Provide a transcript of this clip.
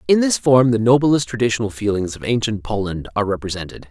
In this form, the noblest traditional feelings of ancient Poland are represented.